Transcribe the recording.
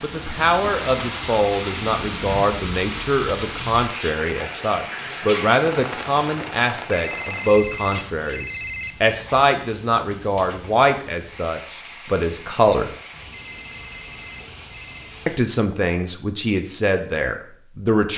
But the power of the soul does not regard the nature of the contrary as such, but rather the common aspect of both contraries, as sight does not regard white as such, but as color. He corrected some things which he had said there. The